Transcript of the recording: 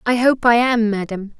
I hope I am, madam.